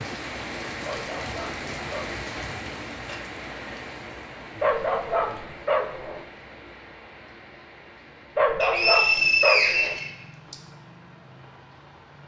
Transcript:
(no speech)